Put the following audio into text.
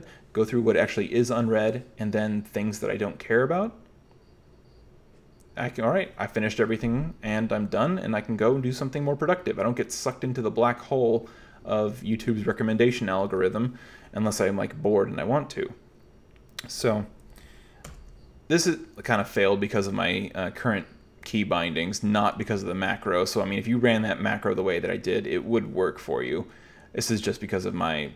go through what actually is unread, and then things that I don't care about. All right, I finished everything and I'm done, and I can go and do something more productive. I don't get sucked into the black hole of YouTube's recommendation algorithm unless I'm like bored and I want to. So this is kind of failed because of my current key bindings, not because of the macro. So I mean, if you ran that macro the way that I did, it would work for you. This is just because of my